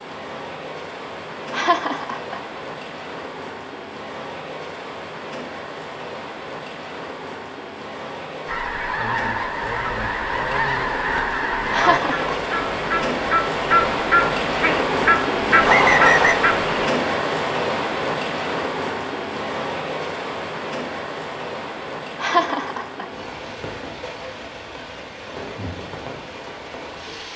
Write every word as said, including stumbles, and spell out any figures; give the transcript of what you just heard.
(no speech)